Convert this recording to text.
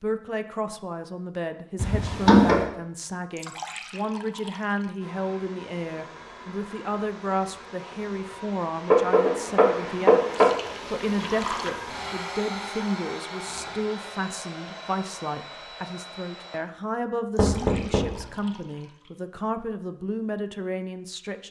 Burke lay crosswise on the bed, his head thrown back and sagging. One rigid hand he held in the air, and with the other grasped the hairy forearm which I had severed with the axe, for in a death grip the dead fingers were still fastened, vice-like, at his throat. There, high above the steaming ship's company, with the carpet of the blue Mediterranean stretched